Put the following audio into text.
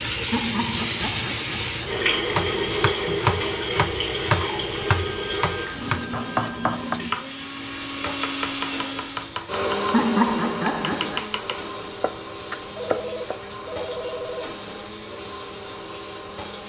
(no speech)